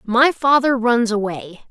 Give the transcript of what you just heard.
My father runs away.